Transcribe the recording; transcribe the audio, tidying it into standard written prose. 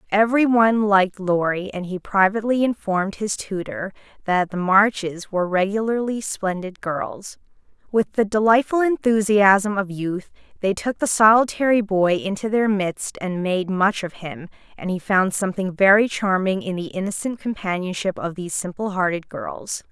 Everyone liked Laurie, and he privately informed his tutor that the Marches were regularly splendid girls. With the delightful enthusiasm of youth, they took the solitary boy into their midst and made much of him, and he found something very charming in the innocent companionship of these simple-hearted girls.